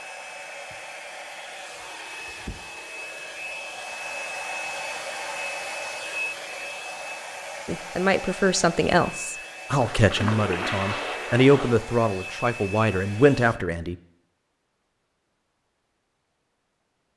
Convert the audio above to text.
I might prefer something else. I'll catch him, muttered Tom, and he opened the throttle a trifle wider and went after Andy.